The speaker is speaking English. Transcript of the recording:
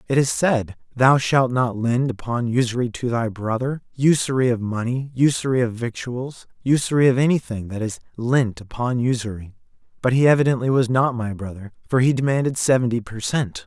It is said, Thou shalt not lend upon usury to thy brother, usury of money, usury of victuals, usury of anything that is lent upon usury. But he evidently was not my brother, for he demanded 70%.